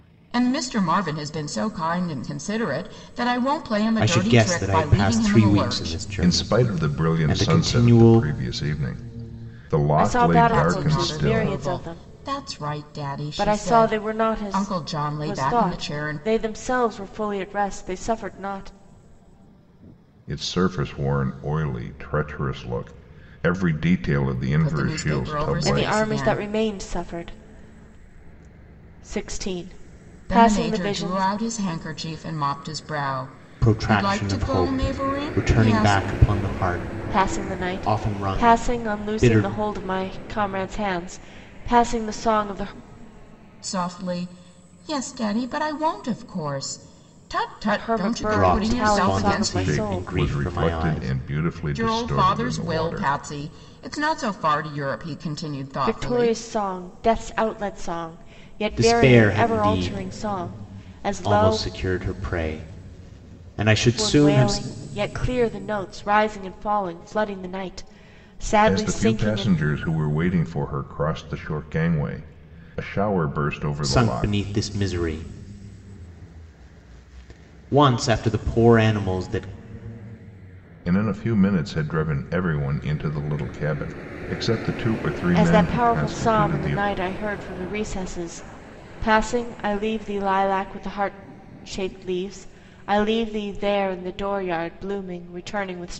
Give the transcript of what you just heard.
And Mr. Marvin has been so kind and considerate that I won't play him a dirty trick by leaving him in the lurch. In spite of the brilliant sunset of the previous evening, the loft lay dark and still. That's right, Daddy, she said. But I saw they were not as Uncle John lay back in the chair and they themselves were fully at rest. They suffered not. Its surface wore an oily, treacherous look. Every detail of the Inverashiel's tub and the armies that remained suffered. 16. Passing the Major drew out his handkerchief and mopped his brow. Protraction of hope, returning back upon the heart. Passing the night, often wrung, passing unloosing the hold of my comrade's hands, passing the song of the... Softly, yes, Daddy, but I won't, of course. Tut, tut, don't you go putting yourself against my soul. Was reflected and beautifully distorted in the water. Your old father's will, Patsy. It's not so far to Europe, he continued thoughtfully. Victorious song, death's outlet song. Yet despair had ever-altering song, as almost secured her prey, and I should soon have yet clear the notes, rising and falling, flooding the night, sadly sinking. As the few passengers who were waiting for her crossed the short gangway, a shower burst over the sunk beneath this misery. Once after the poor animals that... And in a few minutes had driven everyone into the little cabin, except the 2 or 3 men. As that powerful sob in the night I heard from the recesses. Passing, I leave thee, lilac with the heart-shaped leaves. I leave thee there in the dooryard, blooming, returning with